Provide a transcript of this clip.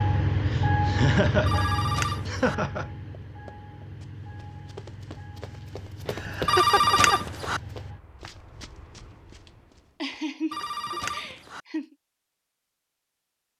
(no speech)